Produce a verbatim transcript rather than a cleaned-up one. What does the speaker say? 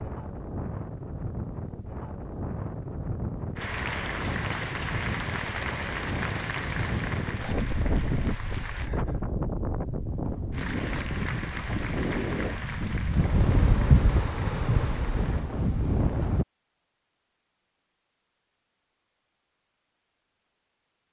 (no speech)